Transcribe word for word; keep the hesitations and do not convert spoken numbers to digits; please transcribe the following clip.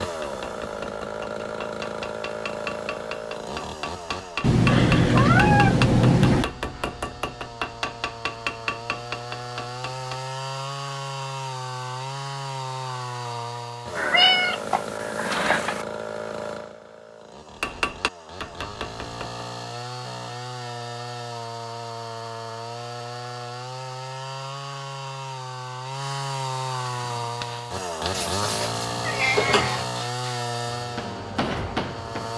(no speech)